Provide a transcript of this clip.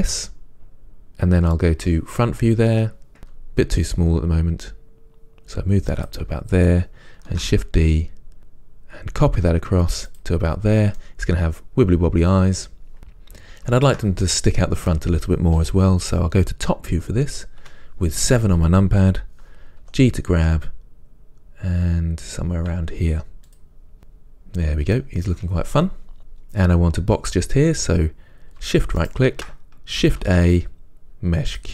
this, and then I'll go to front view there, bit too small at the moment, so move that up to about there, and Shift D, and copy that across to about there. It's going to have wibbly wobbly eyes, and I'd like them to stick out the front a little bit more as well, so I'll go to top view for this, with 7 on my numpad, G to grab, and somewhere around here. There we go, he's looking quite fun. And I want a box just here, so Shift right click, Shift A, Mesh